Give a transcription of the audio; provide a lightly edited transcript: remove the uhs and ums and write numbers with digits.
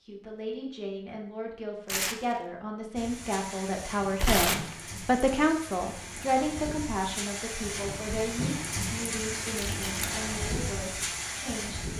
execute the Lady Jane and Lord Guildford together on the same scaffold at Tower Hill, but the council, dreading the compassion of the people for their youth, beauty, innocence, and good works, changed